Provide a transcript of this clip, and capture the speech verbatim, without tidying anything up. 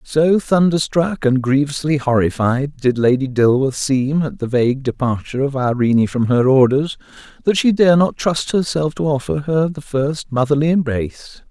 So thunderstruck and grievously horrified did Lady Dilworth seem at the vague departure of Irene from her orders, that she dare not trust herself to offer her the first motherly embrace.